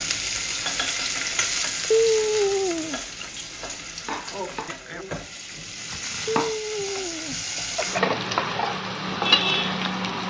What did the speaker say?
Oh,